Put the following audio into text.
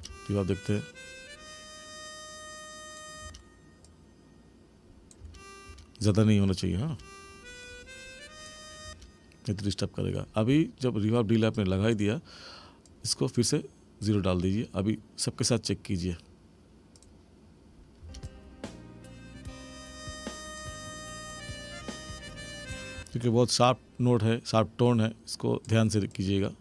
কিবা দেখতে ज़्यादा नहीं होना चाहिए। हाँ 3 स्टेप करेगा। अभी जब रिवर्ब डीले आपने लगा ही दिया, इसको फिर से 0 डाल दीजिए। अभी सबके साथ चेक कीजिए। क्योंकि बहुत शार्प नोट है, शार्प टोन है, इसको ध्यान से कीजिएगा।